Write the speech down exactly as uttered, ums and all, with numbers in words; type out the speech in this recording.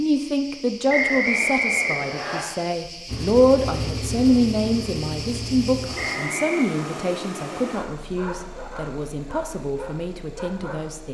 Do you think the judge will be satisfied if you say, Lord, I had so many names in my visiting book and so many invitations I could not refuse that it was impossible for me to attend to those things?